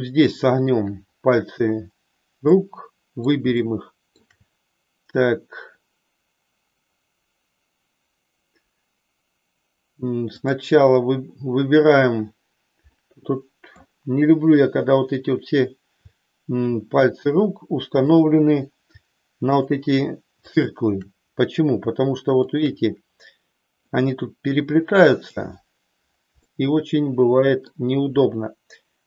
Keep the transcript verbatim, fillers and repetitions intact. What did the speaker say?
Здесь согнем пальцы рук, выберем их. Так. Сначала вы, выбираем. Тут не люблю я, когда вот эти вот все пальцы рук установлены на вот эти цирклы. Почему? Потому что вот видите, они тут переплетаются и очень бывает неудобно.